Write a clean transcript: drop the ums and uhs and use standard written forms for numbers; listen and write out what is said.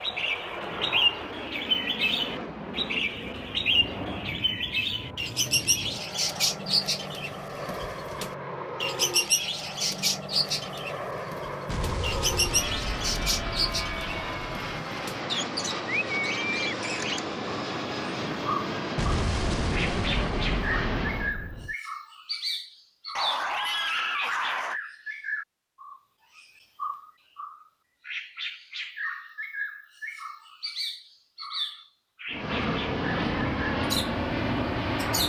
(no speech)